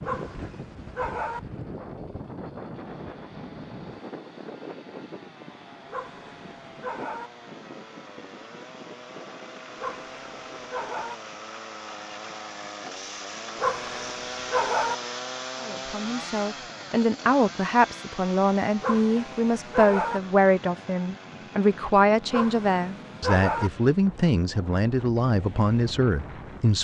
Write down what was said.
Upon himself, and an hour perhaps upon Lorna and me, we must both have wearied of him, and require change of air. That if living things have landed alive upon this earth, in